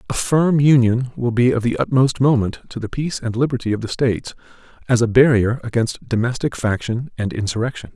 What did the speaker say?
A firm union will be of the utmost moment to the peace and liberty of the states, as a barrier against domestic faction and insurrection.